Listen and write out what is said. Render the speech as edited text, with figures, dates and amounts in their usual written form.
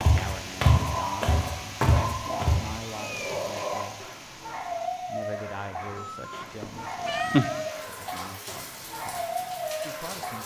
Never did I hear such stillness.